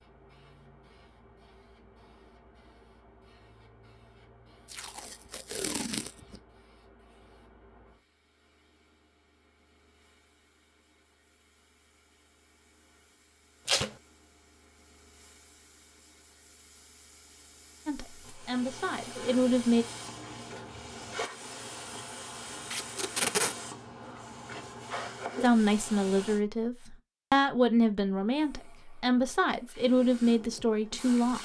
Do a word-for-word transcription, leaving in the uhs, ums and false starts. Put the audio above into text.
And besides, it would have made... sound nice and alliterative. That wouldn't have been romantic. And besides, it would have made the story too long.